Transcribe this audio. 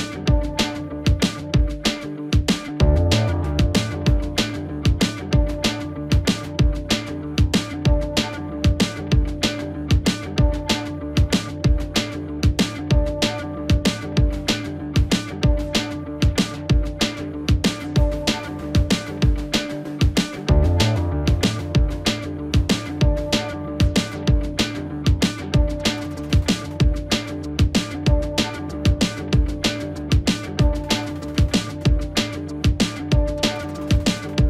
(no speech)